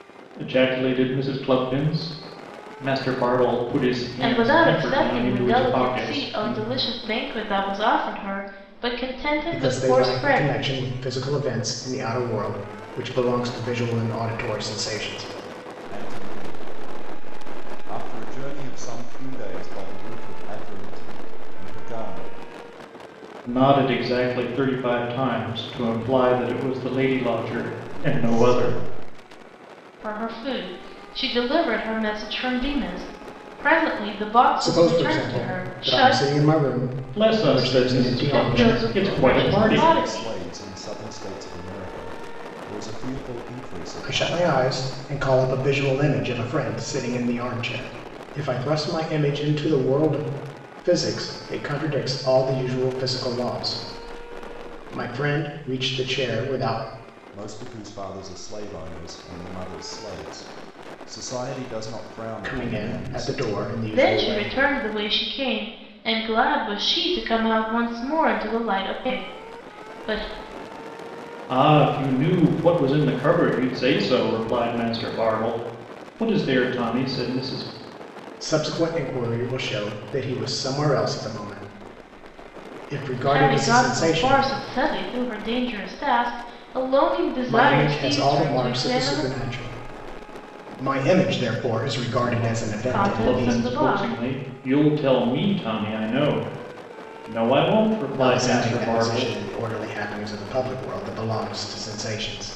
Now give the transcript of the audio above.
ejaculated Mrs. Clubkins. Master Bartle put his hands and without accepting the delicate seat on the delicious banquet that was offered her, but contented with poor spread. Because they lack the connection with physical events in the outer world, which belongs to visual and auditory sensations. After a journey of some few days by the route of Advent and Pagano, nodded exactly 35 times to imply that it was the lady lodger and no other. For her food, she delivered her message from Venus. Presently, the box was returned to her. I'm sitting in my room. Bless us, said Mrs. Clubkins. It's quite a party. Slaves in southern states of America. There was a fearful increase. I shut my eyes and call up a visual image of a friend sitting in the armchair. If I thrust my image into the world of physics, it contradicts all the usual physical laws. My friend reached the chair without. Most of whose fathers are slave owners and their mothers slaves. Society does not frown coming in at the door in the usual way. Then she returned the way she came, and glad was she to come out once more into the light of day. But if you knew what was in the cupboard, you'd say so, replied Master Bartle. What is there, Tommy? Said Mrs. Subsequent inquiry will show that he was somewhere else at the moment. If regarded as a sensation, having gotten successfully through her dangerous task, a longing desire has all the marks of the supernatural. My image, therefore, is regarded as an event. Coaxingly, you'll tell me, Tommy, I know. No, I won't, replied Master Bartle. The orderly happenings of the public world that belongs to sensations.